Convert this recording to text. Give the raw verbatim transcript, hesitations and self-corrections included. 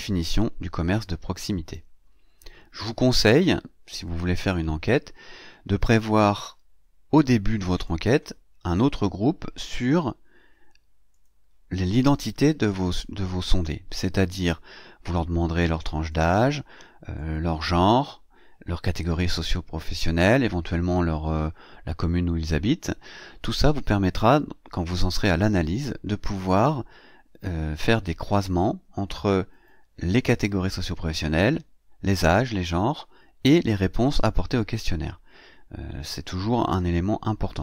définition du commerce de proximité. Je vous conseille, si vous voulez faire une enquête, de prévoir au début de votre enquête un autre groupe sur l'identité de vos, de vos sondés. C'est-à-dire, vous leur demanderez leur tranche d'âge, euh, leur genre, leur catégorie socio-professionnelle, éventuellement leur, euh, la commune où ils habitent. Tout ça vous permettra, quand vous en serez à l'analyse, de pouvoir euh, faire des croisements entre les catégories socio-professionnelles, les âges, les genres et les réponses apportées au questionnaire. Euh, c'est toujours un élément important.